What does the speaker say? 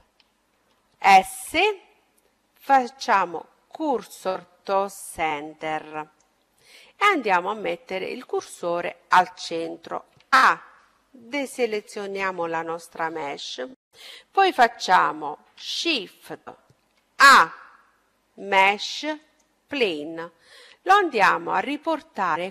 S, facciamo cursor to center e andiamo a mettere il cursore al centro. A, deselezioniamo la nostra mesh, poi facciamo Shift A, Mesh Plane, lo andiamo a riportare